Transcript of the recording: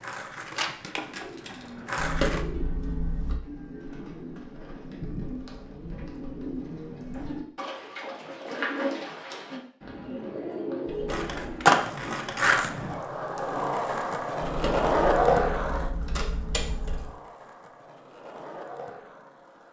(no speech)